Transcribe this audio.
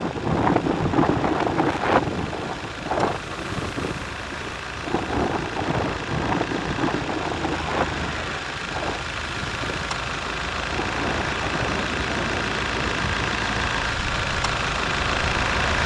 (no speech)